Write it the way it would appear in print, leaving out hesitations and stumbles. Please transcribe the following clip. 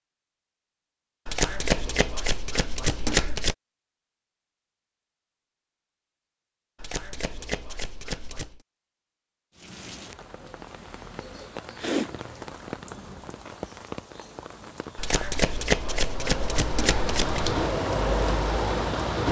(no speech)